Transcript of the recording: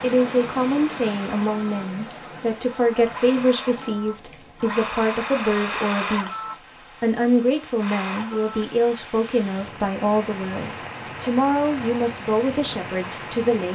It is a common saying among men that to forget favors received is the part of a bird or a beast. An ungrateful man will be ill spoken of by all the world. Tomorrow you must go with the shepherd to the lake.